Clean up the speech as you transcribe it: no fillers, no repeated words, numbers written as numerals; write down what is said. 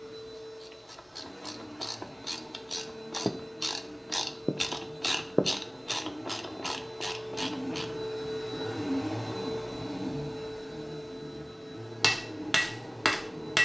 (no speech)